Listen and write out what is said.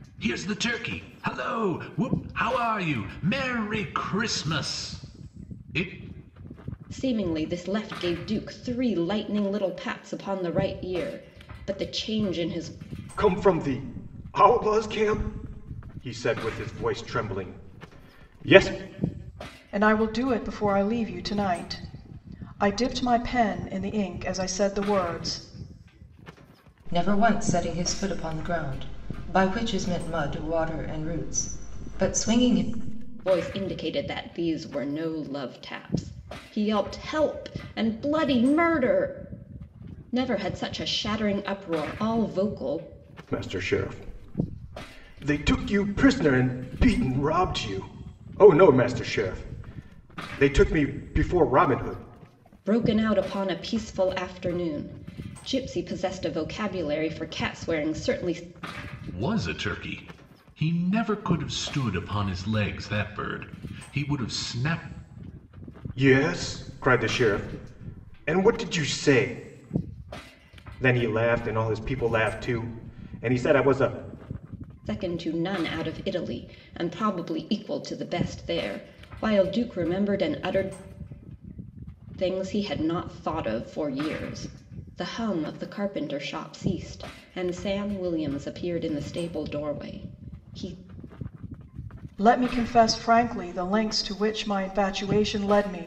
Here's the turkey. Hello. Whoop. How are you? Merry Christmas. Seemingly, this left gave Duke 3 lightning little pats upon the right ear, but the change in his... Come from the outlaws' camp? He said with his voice trembling. Yes. And I will do it before I leave you tonight. I dipped my pen in the ink as I said the words. Never once setting his foot upon the ground, by which is meant mud, water, and roots, but swinging his voice indicated that these were no love taps. He yelped help and bloody murder. Never had such a shattering uproar, all vocal. Master Sheriff, they took you prisoner and beaten, robbed you. Oh no, Master Sheriff. They took me before Robin Hood. Broken out upon a peaceful afternoon. Gypsy possessed a vocabulary for cat swearing certainly was a turkey. He never could have stood upon his legs, that bird. He would have snapped. Yes, cried the sheriff. And what did you say? Then he laughed, and all his people laughed too. And he said I was a... second to none out of Italy, and probably equal to the best there, while Duke remembered and uttered things he had not thought of for years. The hum of the carpenter shop ceased, and Sam Williams appeared in the stable doorway. Let me confess frankly the lengths to which my infatuation led me